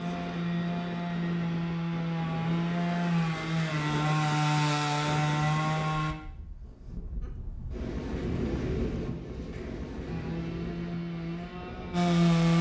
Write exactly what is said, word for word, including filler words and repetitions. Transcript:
(no speech)